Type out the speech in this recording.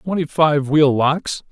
25 wheel locks,